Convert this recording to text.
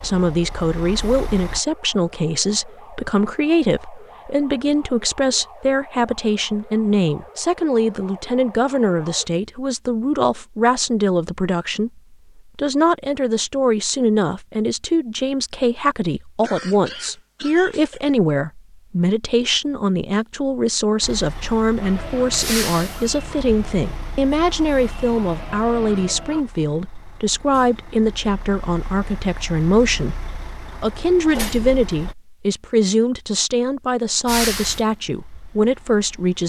Some of these coteries will, in exceptional cases, become creative and begin to express their habitation and name. Secondly, the lieutenant governor of the state, who is the Rudolf Rassendyll of the production, does not enter the story soon enough and is too James K. Hackety all at once. Here, if anywhere, meditation on the actual resources of charm and force in the art is a fitting thing. The imaginary film of Our Lady Springfield, described in the chapter on Architecture in Motion, a kindred divinity is presumed to stand by the side of the statue when it first reaches